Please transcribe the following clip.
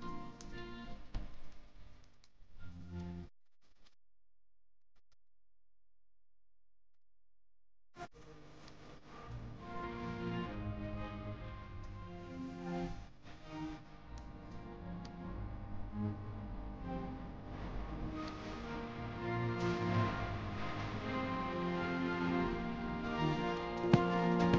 (no speech)